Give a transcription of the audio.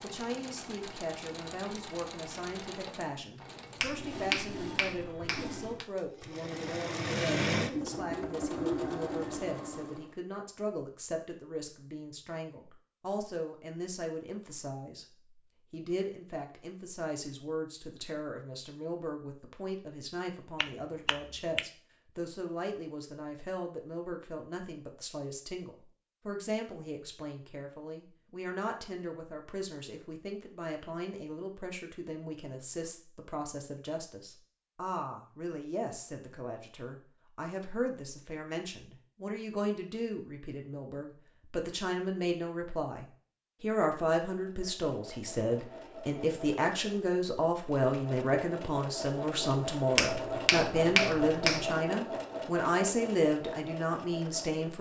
The Chinese thief catcher went about his work in a scientific fashion. First he fastened and threaded a length of silk rope to one of the rails of the bed, and into the slack of this he lifted Milburgh's head, so that he could not struggle except at the risk of being strangled. Also, and this I would emphasize," he did, in fact, emphasize his words to the terror of Mr. Milburgh with the point of his knife upon the other's broad chest, though so lightly was the knife held that Milburgh felt nothing but the slightest tingle. "For example," he explained carefully, "we are not tender with our prisoners if we think that by applying a little pressure to them we can assist the process of justice." "Ah, really, yes," said the coadjutor. "I have heard this affair mentioned." "What are you going to do?" repeated Milburgh, but the Chinaman made no reply. "Here are 500 pistoles," he said, "and if the action goes off well you may reckon upon a similar sum tomorrow. Not been or lived in China? When I say lived, I do not mean staying for